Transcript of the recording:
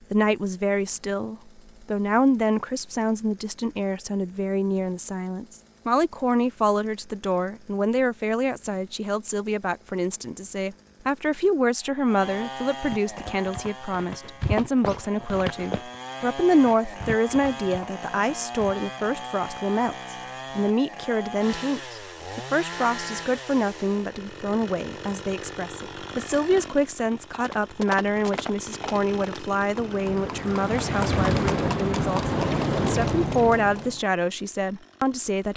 The night was very still, though now and then crisp sounds in the distant air sounded very near in the silence. Molly Corney followed her to the door, and when they were fairly outside she held Sylvia back for an instant to say, after a few words to her mother, Philip produced the candles he had promised, and some books and a quill or two. For up in the north there is an idea that the ice stored in the first frost will melt, and the meat cured then taint. The first frost is good for nothing but to be thrown away, as they express it. But Sylvia's quick sense caught up the manner in which Mrs. Corney would apply the way in which her mother's housewifery had been exalted, and stepping forward out of the shadows, she said, "I want to say that